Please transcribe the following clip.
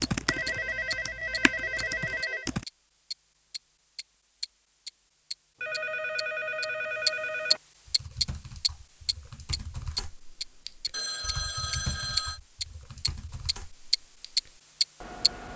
(no speech)